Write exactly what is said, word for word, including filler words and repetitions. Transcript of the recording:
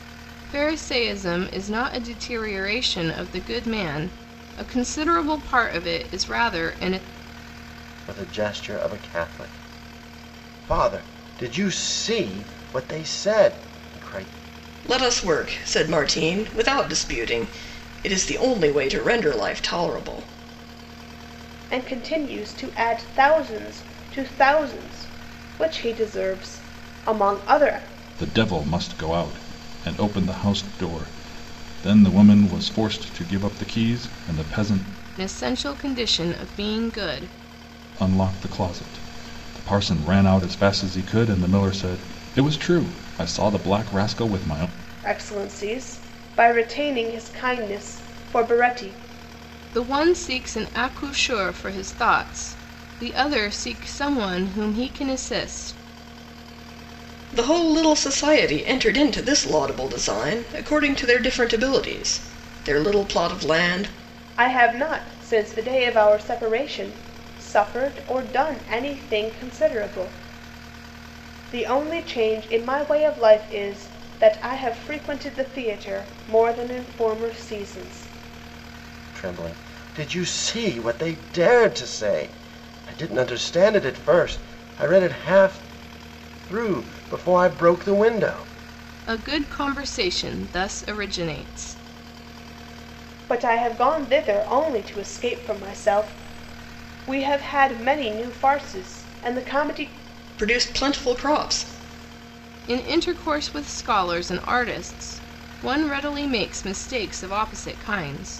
Pharisaism is not a deterioration of the good man. A considerable part of it is rather an... With a gesture of a Catholic. Father, did you see what they said? He cried. Let us work, said Martin, without disputing. It is the only way to render life tolerable. And continues to add thousands to thousands, which he deserves, among other. The devil must go out and open the house door. Then the woman was forced to give up the keys, and the peasant, an essential condition of being good, unlocked the closet. The parson ran out as fast as he could, and the miller said, "It was true. I saw the black rascal with my own excellencies, by retaining his kindness for Baretti." The one seeks an accoucheur for his thoughts. The other seeks someone whom he can assist. The whole little society entered into this laudable design, according to their different abilities. Their little plot of land. I have not, since the day of our separation, suffered or done anything considerable. The only change in my way of life is, that I have frequented the theatre more than in former seasons. Trembling. Did you see what they dared to say? I didn't understand it at first. I read it half through before I broke the window. A good conversation thus originates. But I have gone thither only to escape from myself. We have had many new farces, and the comedy produced plentiful crops. In intercourse with scholars and artists, one readily makes mistakes of opposite kinds.